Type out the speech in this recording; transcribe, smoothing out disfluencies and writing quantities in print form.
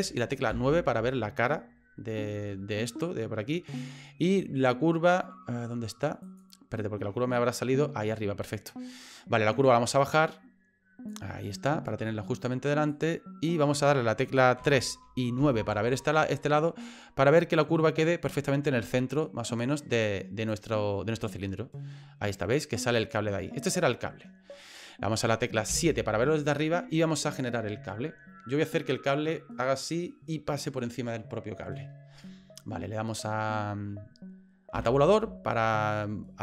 y la tecla 9 para ver la cara de esto, de por aquí. Y la curva, ¿dónde está? Espérate, porque la curva me habrá salido ahí arriba, perfecto. Vale, la curva la vamos a bajar. Ahí está, para tenerla justamente delante. Y vamos a darle la tecla 3 y 9 para ver este lado, para ver que la curva quede perfectamente en el centro, más o menos, de nuestro cilindro. Ahí está, ¿veis? Que sale el cable de ahí. Este será el cable. Vamos a la tecla 7 para verlo desde arriba y vamos a generar el cable. Yo voy a hacer que el cable haga así y pase por encima del propio cable. Vale, le damos a tabulador para